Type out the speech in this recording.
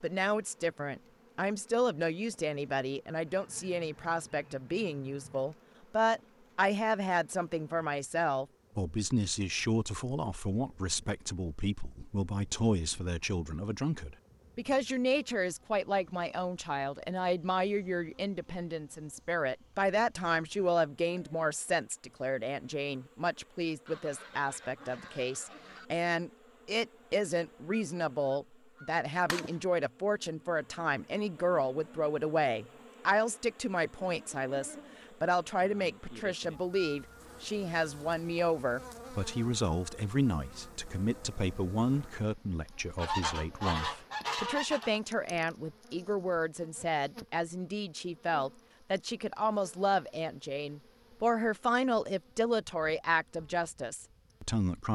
But now it's different. I'm still of no use to anybody, and I don't see any prospect of being useful, but I have had something for myself. Or business is sure to fall off, for what respectable people will buy toys for their children of a drunkard? Because your nature is quite like my own child, and I admire your independence and spirit. By that time, she will have gained more sense, declared Aunt Jane, much pleased with this aspect of the case. And it isn't reasonable that, having enjoyed a fortune for a time, any girl would throw it away. I'll stick to my point, Silas, but I'll try to make Patricia believe she has won me over. But he resolved every night to commit to paper one curtain lecture of his late wife. Patricia thanked her aunt with eager words and said, as indeed she felt, that she could almost love Aunt Jane for her final, if dilatory, act of justice.